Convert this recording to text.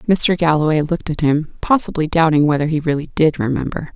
Mr. Galloway looked at him, possibly doubting whether he really did remember.